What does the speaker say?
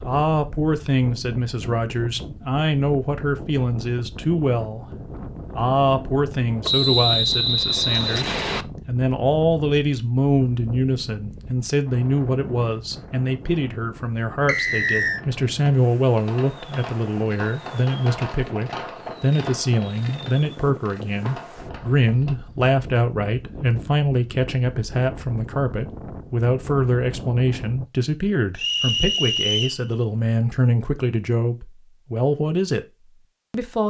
"Ah, poor thing," said Mrs. Rogers. "I know what her feelin's is too well." "Ah, poor thing, so do I," said Mrs. Sanders. And then all the ladies moaned in unison, and said they knew what it was, and they pitied her from their hearts, they did. Mr. Samuel Weller looked at the little lawyer, then at Mr. Pickwick, then at the ceiling, then at Perker again, grinned, laughed outright, and finally catching up his hat from the carpet, without further explanation, disappeared. "From Pickwick, eh?" said the little man, turning quickly to Job. "Well, what is it?" Before